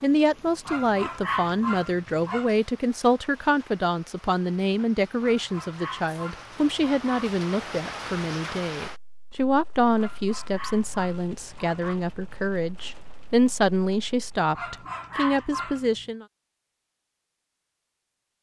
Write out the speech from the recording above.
In the utmost delight, the fond mother drove away to consult her confidants upon the name and decorations of the child, whom she had not even looked at for many days. She walked on a few steps in silence, gathering up her courage. Then suddenly she stopped, picking up his position